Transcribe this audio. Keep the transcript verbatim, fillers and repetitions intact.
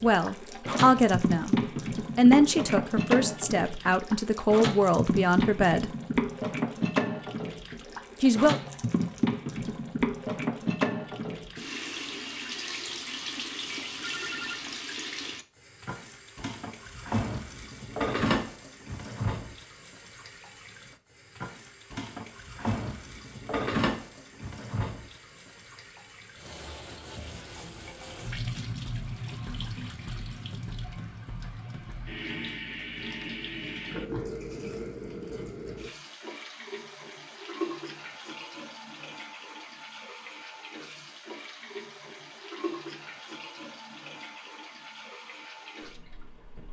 Well, I'll get up now. And then she took her first step out into the cold world beyond her bed. She's well...